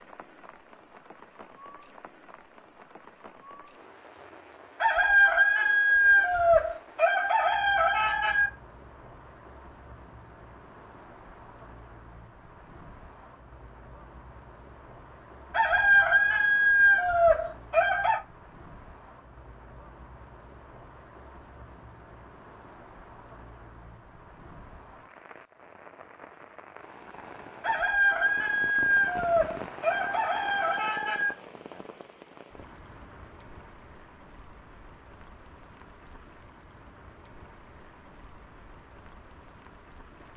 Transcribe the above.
(no speech)